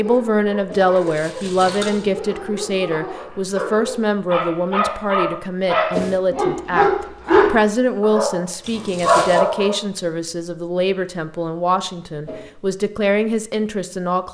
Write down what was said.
Mabel Vernon of Delaware, beloved and gifted crusader, was the first member of the Woman's Party to commit a militant act. President Wilson, speaking at the dedication services of the Labor Temple in Washington, was declaring his interest in all